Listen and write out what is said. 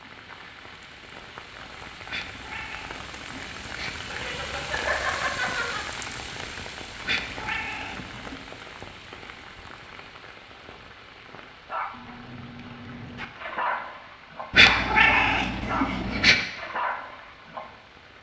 (no speech)